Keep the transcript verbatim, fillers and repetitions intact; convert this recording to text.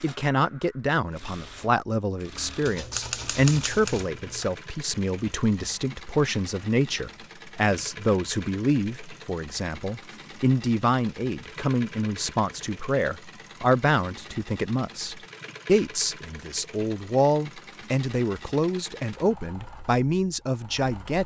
It cannot get down upon the flat level of experience and interpolate itself piecemeal between distinct portions of nature, as those who believe, for example, in divine aid coming in response to prayer, are bound to think it must. Gates in this old wall, and they were closed and opened by means of gigantic